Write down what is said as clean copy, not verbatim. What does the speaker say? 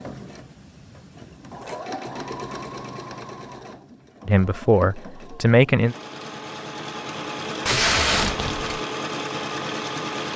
him before to make an